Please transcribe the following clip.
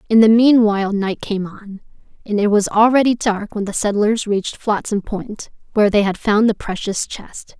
In the meanwhile, night came on, and it was already dark when the settlers reached Flotsam Point, where they had found the precious chest.